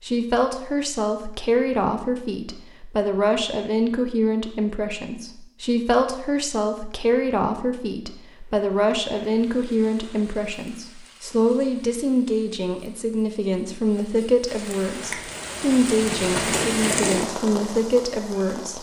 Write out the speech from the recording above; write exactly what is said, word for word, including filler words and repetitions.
She felt herself carried off her feet by the rush of incoherent impressions. She felt herself carried off her feet by the rush of incoherent impressions, slowly disengaging its significance from the thicket of words. Disengaging its significance from the thicket of words.